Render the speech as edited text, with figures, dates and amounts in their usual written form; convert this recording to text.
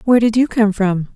Where did you come from?